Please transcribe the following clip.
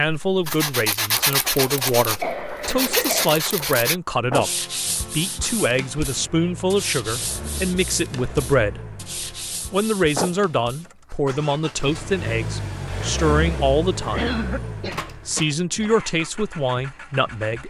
handful of good raisins, and a quart of water. Toast a slice of bread and cut it up. Beat 2 eggs with a spoonful of sugar and mix it with the bread. When the raisins are done, pour them on the toast and eggs, stirring all the time. Season to your taste with wine, nutmeg,